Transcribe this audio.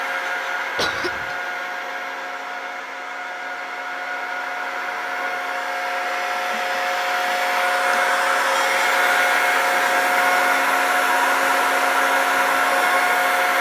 (no speech)